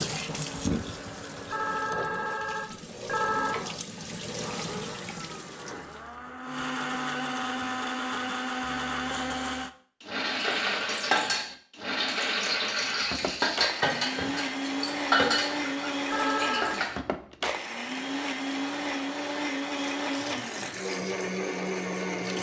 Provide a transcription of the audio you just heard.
(no speech)